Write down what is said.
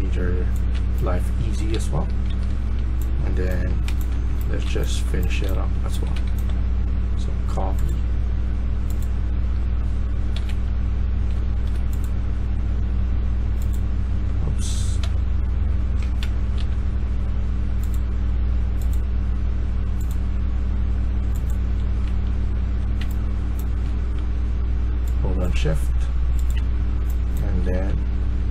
make your life easy as well. And then let's just finish it up as well. So copy. Oops. Hold on Shift, and then